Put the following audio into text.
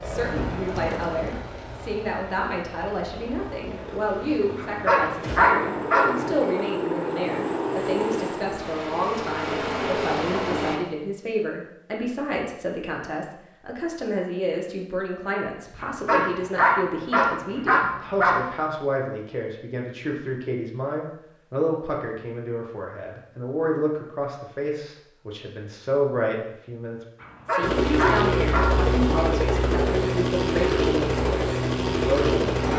Certainly, replied Albert, seeing that without my title I should be nothing, while you, sacrificing flattery, can still remain a millionaire, a thing was discussed for a long time, but finally decided in his favour. And besides, said the Countess, accustomed as he is to burning climates, possibly he does not feel the heat as we do." Hosts of housewifely cares began to troop through Katy's mind, and a little pucker came into her forehead, and a worried look across the face which had been so bright a few minutes before. "See, he's down there," replied the tallest Mrs. Pepper, who came frankly into the dance.